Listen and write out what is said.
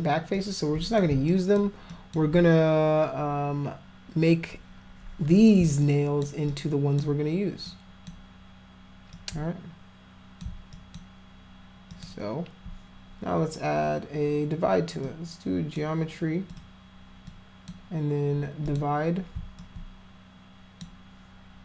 back faces, so we're just not going to use them. We're going to make these nails into the ones we're going to use. All right. So now let's add a divide to it. Let's do a geometry and then divide.